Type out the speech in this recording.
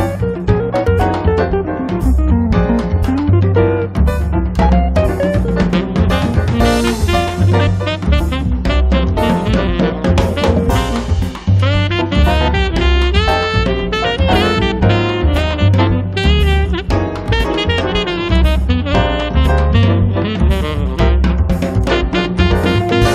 (no speech)